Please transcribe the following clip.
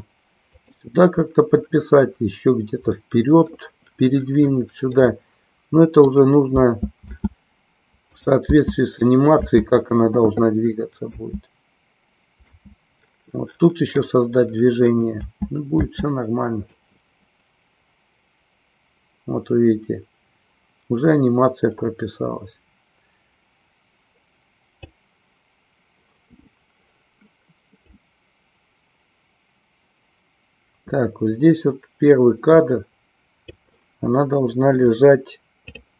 Сюда как-то подписать, еще где-то вперед передвинуть сюда. Но это уже нужно в соответствии с анимацией, как она должна двигаться будет. Вот тут еще создать движение. Ну, будет все нормально. Вот вы видите, уже анимация прописалась. Так, вот здесь вот первый кадр. Она должна лежать